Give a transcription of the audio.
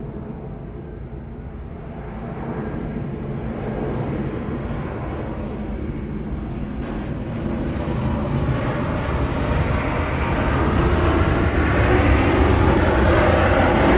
(no speech)